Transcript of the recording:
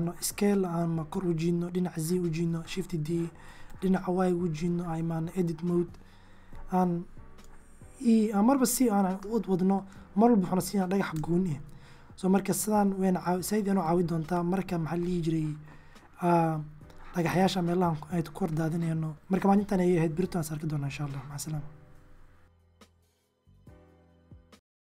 scale ama kor u jiidno dhinac z u jiidno shift d dhinac y u jiidno aymaan edit mode aan marba si aan wadno marba waxaan si dhagax gooni soo marka sidaan weyn sayidaan u caawin doontaa marka maxalli jiray dhagaxyaasha meelahan ay ku kordaadanayno marka maalintan ay ahayd birtaan sarki doona insha Allah ma salaam